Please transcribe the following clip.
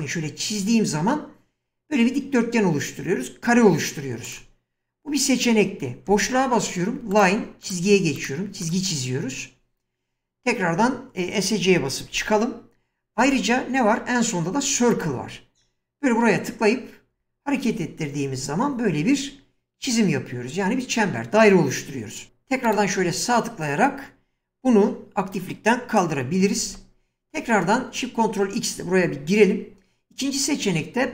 şöyle çizdiğim zaman böyle bir dikdörtgen oluşturuyoruz. Kare oluşturuyoruz. Bu bir seçenekti. Boşluğa basıyorum. Line, çizgiye geçiyorum. Çizgi çiziyoruz. Tekrardan SC'ye basıp çıkalım. Ayrıca ne var? En sonunda da circle var. Böyle buraya tıklayıp hareket ettirdiğimiz zaman böyle bir çizim yapıyoruz. Yani bir çember, daire oluşturuyoruz. Tekrardan şöyle sağ tıklayarak bunu aktiflikten kaldırabiliriz. Tekrardan Shift Ctrl X ile buraya bir girelim. İkinci seçenekte